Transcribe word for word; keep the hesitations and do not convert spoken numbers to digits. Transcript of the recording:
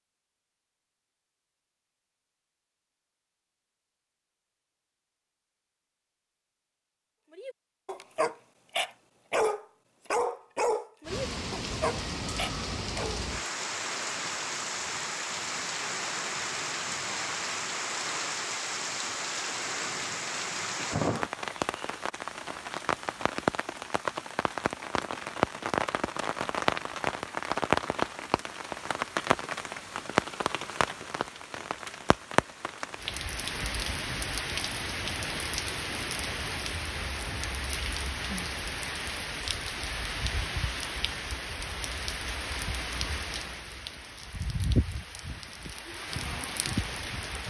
What are you? What are you?